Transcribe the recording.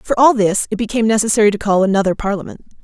For all this, it became necessary to call another parliament.